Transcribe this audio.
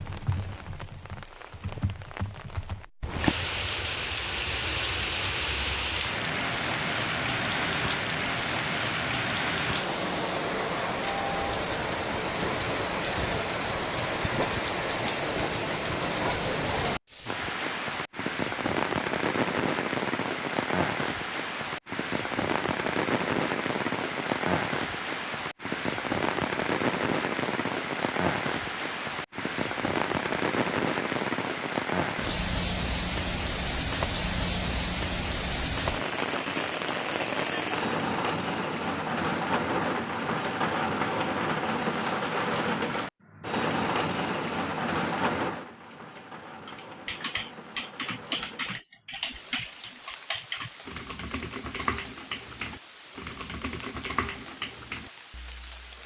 (no speech)